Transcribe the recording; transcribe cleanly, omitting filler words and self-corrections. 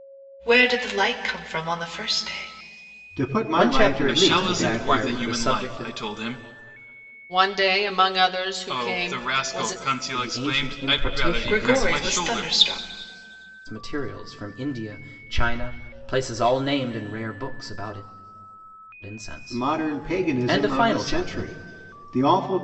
Where did the light come from on the first day? To put my chapter at least, shall isn't worth a human life, I told him. One day, among others who came... Oh, the rascal, Conseil exclaimed. I'd rather he pressed my shoulder. Thunderstruck. Materials from India, China, places all named in rare books about it. Incense. Modern paganism and a final century. The awful